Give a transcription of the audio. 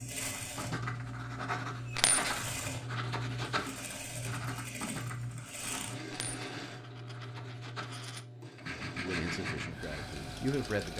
With insufficient gratitude, you have read the